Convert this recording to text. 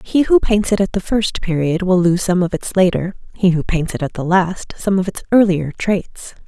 He who paints it at the first period will lose some of its later, he who paints it at the last, some of its earlier traits.